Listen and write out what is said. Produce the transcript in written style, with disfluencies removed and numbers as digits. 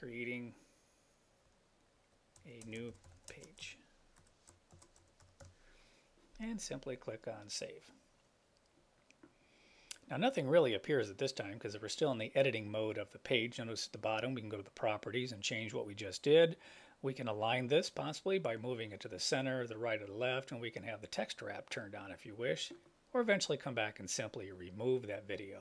creating a new page. And simply click on Save. Now nothing really appears at this time because we're still in the editing mode of the page. Notice at the bottom we can go to the properties and change what we just did. We can align this possibly by moving it to the center, the right, or the left, and we can have the text wrap turned on if you wish, or eventually come back and simply remove that video.